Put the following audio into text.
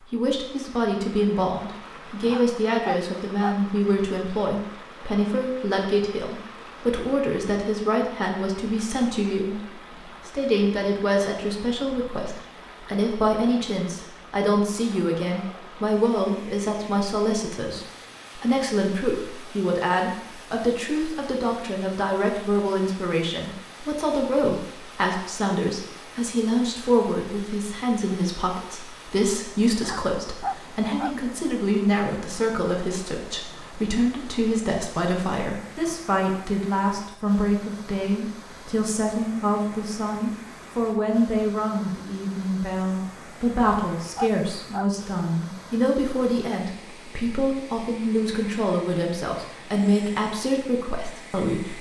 He wished his body to be embalmed. He gave us the address of the man we were to employ, Pennyford, Ludgate Hill, but orders that his right hand was to be sent to you, stating that it was at your special request, and if by any chance I don't see you again, my will is at my solicitor's. An excellent proof, he would add, of the truth of the doctrine of direct verbal inspiration. "What's all the row?" asked Saunders, as he lounged forward with his hands in his pockets. This Eustace closed, and having considerably narrowed the circle of his search, returned to his desk by the fire. This fight did last from break of day till setting of the sun, for when they rung the evening bell, the battle scarce was done. You know, before the end, people often lose control over themselves and make absurd requests.